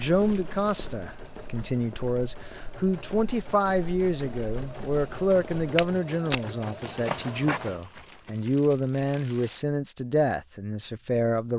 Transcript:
Joam da Costa, continued Torres, who 25 years ago were a clerk in the Governor-General's office at Tijuco, and you are the man who was sentenced to death in this affair of the